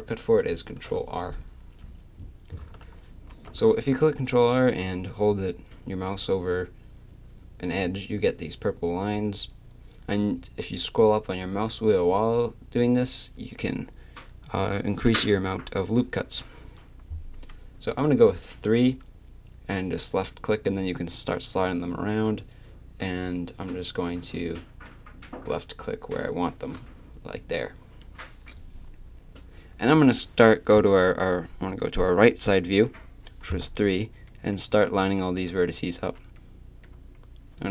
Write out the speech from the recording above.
shortcut for it is Control-R. So if you click Control-R and hold your mouse over an edge, you get these purple lines. And if you scroll up on your mouse wheel while doing this, you can increase your amount of loop cuts. So I'm going to go with 3 and just left click, and then you can start sliding them around. And I'm just going to left click where I want them, like there. And I'm going to go to our right side view, which was 3, and start lining all these vertices up.